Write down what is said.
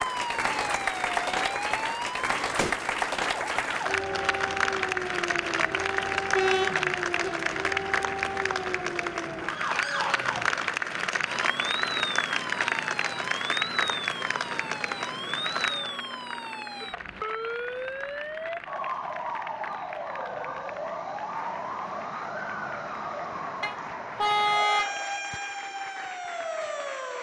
(no speech)